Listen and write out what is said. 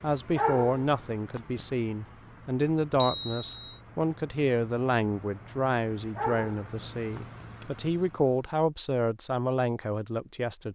As before, nothing could be seen, and in the darkness one could hear the languid, drowsy drone of the sea. But he recalled how absurd Samolenko had looked yesterday.